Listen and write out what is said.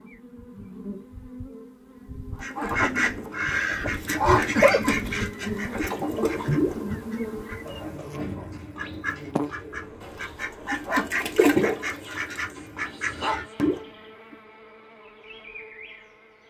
(no speech)